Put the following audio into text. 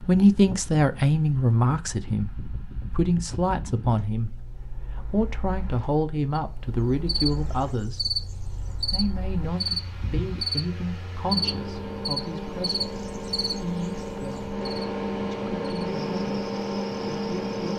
when he thinks they are aiming remarks at him, putting slights upon him, or trying to hold him up to the ridicule of others, they may not be even conscious of his presence.